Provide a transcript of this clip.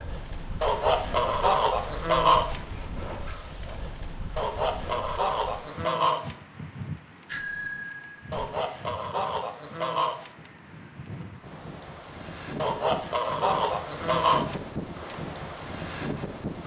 (no speech)